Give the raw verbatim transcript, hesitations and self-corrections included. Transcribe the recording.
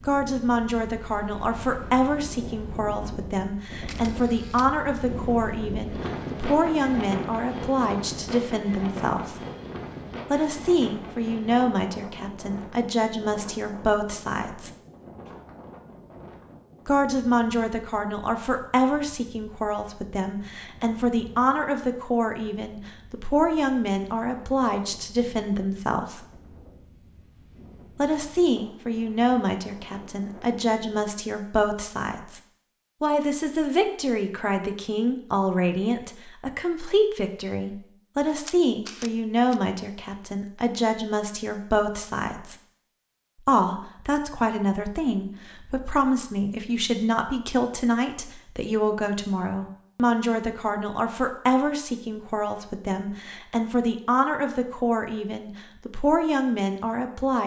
Guards of Monsieur the Cardinal are forever seeking quarrels with them, and for the honor of the corps even, the poor young men are obliged to defend themselves. Let us see, for you know, my dear Captain, a judge must hear both sides. Guards of Monsieur the Cardinal are forever seeking quarrels with them, and for the honor of the corps even, the poor young men are obliged to defend themselves. Let us see, for you know, my dear Captain, a judge must hear both sides. Why, this is a victory, cried the king, all radiant, a complete victory. Let us see, for you know, my dear Captain, a judge must hear both sides. Ah, that's quite another thing. But promise me, if you should not be killed tonight, that you will go tomorrow. Monsieur the Cardinal are forever seeking quarrels with them, and for the honor of the corps even, the poor young men are obliged